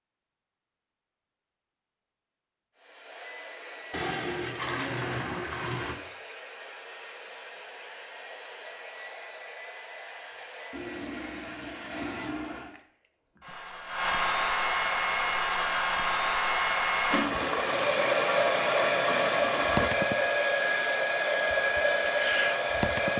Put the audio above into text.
(no speech)